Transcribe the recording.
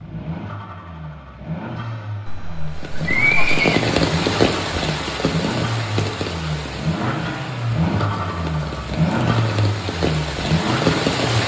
(no speech)